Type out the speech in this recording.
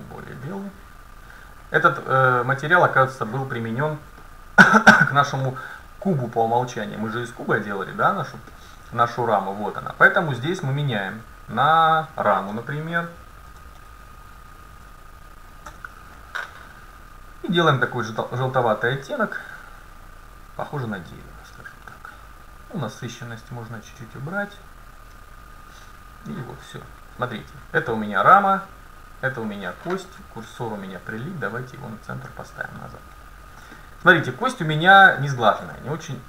более белый. Этот материал, оказывается, был применен к нашему кубу по умолчанию. Мы же из куба делали, да, нашу раму. Вот она. Поэтому здесь мы меняем на раму, например. И делаем такой желтоватый оттенок. Похоже на дерево, скажем так. Ну, насыщенность можно чуть-чуть убрать. И вот все. Смотрите, это у меня рама, это у меня кость, курсор у меня прилип. Давайте его на центр поставим назад. Смотрите, кость у меня не сглаженная, не очень